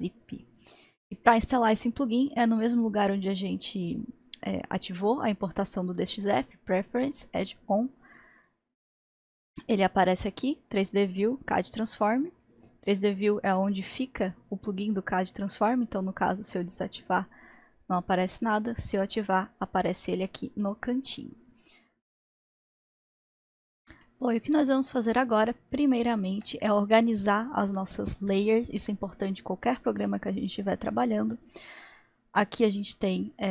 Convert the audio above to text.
zip. E para instalar esse plugin é no mesmo lugar onde a gente ativou a importação do DXF, Preference, Add-on. Ele aparece aqui, 3D View, CAD Transform. 3D View é onde fica o plugin do CAD Transform, então no caso, se eu desativar, não aparece nada. Se eu ativar, aparece ele aqui no cantinho. Bom, e o que nós vamos fazer agora, primeiramente, é organizar as nossas layers. Isso é importante em qualquer programa que a gente estiver trabalhando. Aqui a gente tem